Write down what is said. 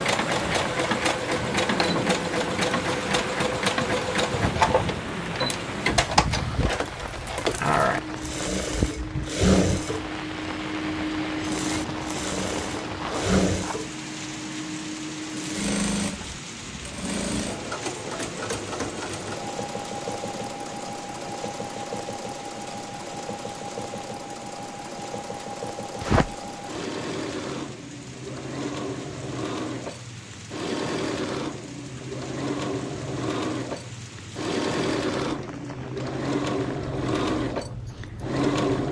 Alright.